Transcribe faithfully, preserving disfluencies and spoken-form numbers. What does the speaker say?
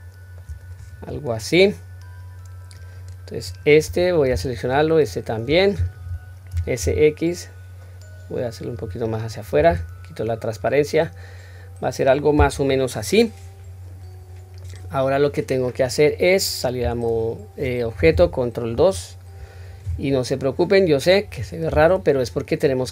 algo así. Entonces este voy a seleccionarlo, este también, ese X voy a hacerlo un poquito más hacia afuera, quito la transparencia, va a ser algo más o menos así. Ahora lo que tengo que hacer es salir a eh, objeto, control dos, y no se preocupen, yo sé que se ve raro, pero es porque tenemos